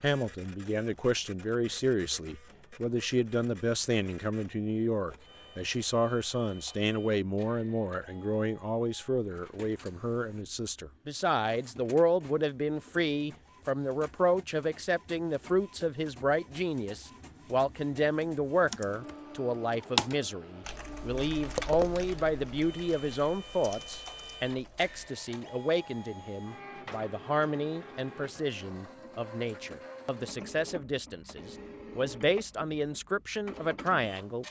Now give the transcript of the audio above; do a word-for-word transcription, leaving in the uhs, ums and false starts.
Hamilton began to question very seriously whether she had done the best thing in coming to New York, as she saw her son staying away more and more and growing always further away from her and his sister. Besides, the world would have been free from the reproach of accepting the fruits of his bright genius while condemning the worker to a life of misery, relieved only by the beauty of his own thoughts and the ecstasy awakened in him by the harmony and precision of nature. Of the successive distances was based on the inscription of a triangle